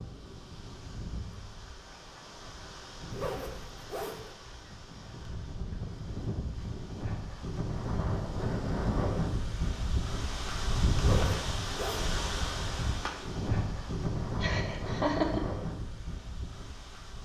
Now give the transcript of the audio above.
(no speech)